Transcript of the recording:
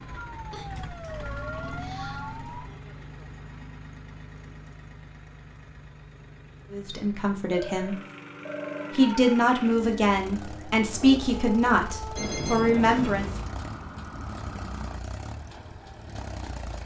And comforted him. He did not move again, and speak he could not, for remembrance